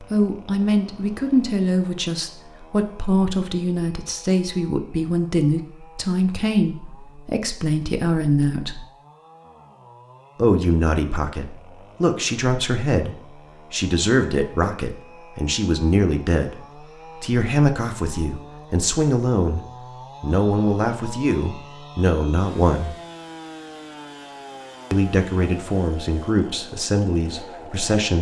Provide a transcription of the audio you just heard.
Oh, I meant we couldn't tell over just what part of the United States we would be when dinner time came, explained the aeronaut. Oh, you naughty Pocket. Look, she drops her head. She deserved it, Rocket, and she was nearly dead. To your hammock off with you, and swing alone. No one will laugh with you. No, not one. Decorated forms in groups, assemblies, processions,